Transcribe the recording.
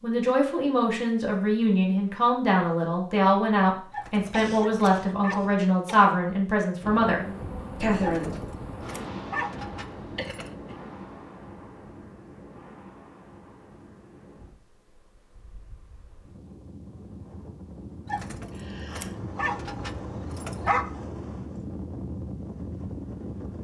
When the joyful emotions of reunion had calmed down a little, they all went out and spent what was left of Uncle Reginald's sovereign in presents for Mother. Catherine.